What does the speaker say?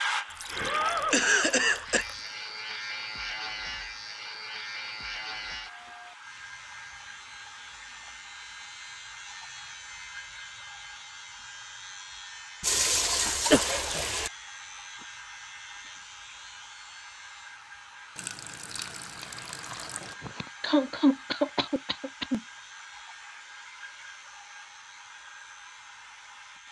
(no speech)